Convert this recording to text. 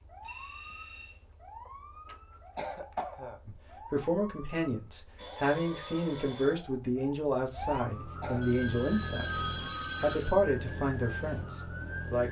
Her former companions, having seen and conversed with the angel outside and the angel inside, had departed to find their friends.